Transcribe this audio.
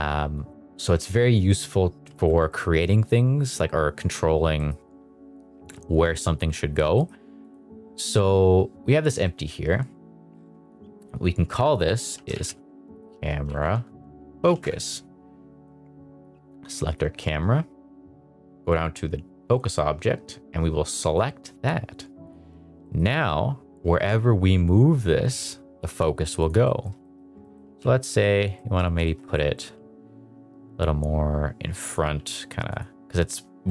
So it's very useful for creating things like, or controlling where something should go. So we have this empty here. We can call this is camera focus. Select our camera, go down to the focus object, and we will select that. Now, wherever we move this, the focus will go. So let's say you want to maybe put it a little more in front, kind of, because it's